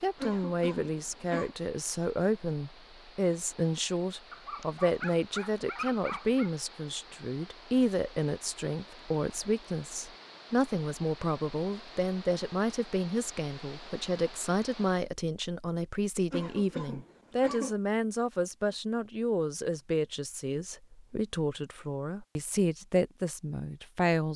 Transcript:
Captain Waverley's character is so open, is, in short, of that nature that it cannot be misconstrued, either in its strength or its weakness. Nothing was more probable than that it might have been his scandal which had excited my attention on a preceding evening. "That is the man's office, but not yours, as Beatrice says," retorted Flora. He said that this mode fails